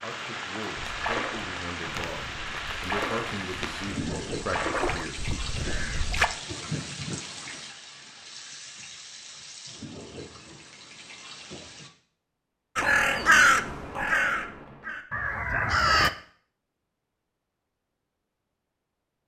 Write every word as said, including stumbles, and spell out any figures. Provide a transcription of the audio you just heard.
Arctic wolves closely resemble dogs, and their barking would deceive the most practiced ears.